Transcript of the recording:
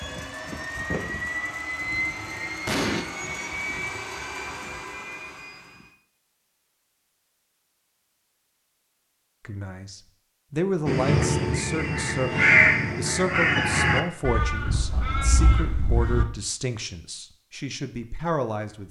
Recognize. They were the lights in a certain circle. The circle of small fortunes, secret ordered distinctions. She should be paralyzed with